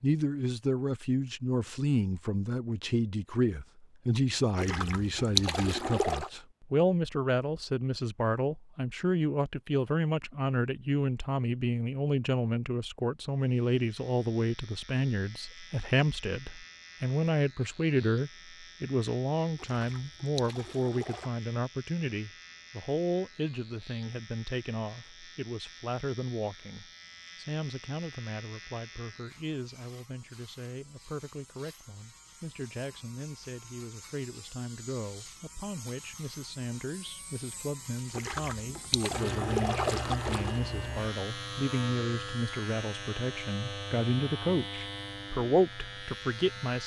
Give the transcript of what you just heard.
neither is there refuge nor fleeing from that which he decreeth. And he sighed and recited these couplets. Well, Mr. Rattle, said Mrs. Bartle, I'm sure you ought to feel very much honored at you and Tommy being the only gentlemen to escort so many ladies all the way to the Spaniards at Hampstead. And when I had persuaded her, it was a long time more before we could find an opportunity. The whole edge of the thing had been taken off. It was flatter than walking. Sam's account of the matter, replied Perker, is, I will venture to say, a perfectly correct one. Mr. Jackson then said he was afraid it was time to go, upon which Mrs. Sanders, Mrs. Clubmans, and Tommy, who it was arranged to accompany Mrs. Bartle, leaving the others to Mr. Rattle's protection, got into the coach. Provoked to forget my